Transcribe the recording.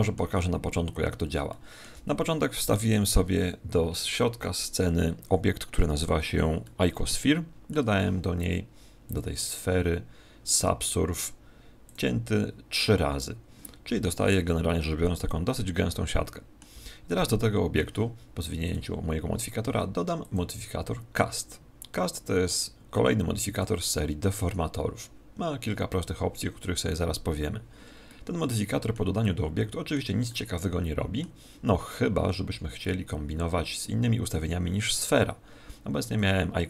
Może pokażę na początku, jak to działa. Na początek wstawiłem sobie do środka sceny obiekt, który nazywa się Icosphere. Dodałem do tej sfery Subsurf cięty 3 razy. Czyli dostaję generalnie rzecz biorąc taką dosyć gęstą siatkę. I teraz do tego obiektu, po zwinięciu mojego modyfikatora, dodam modyfikator Cast. Cast to jest kolejny modyfikator z serii deformatorów. Ma kilka prostych opcji, o których sobie zaraz powiemy. Ten modyfikator po dodaniu do obiektu oczywiście nic ciekawego nie robi, no chyba, żebyśmy chcieli kombinować z innymi ustawieniami niż sfera. Obecnie miałem